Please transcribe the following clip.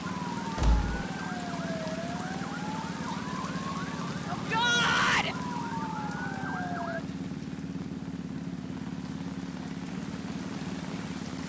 (no speech)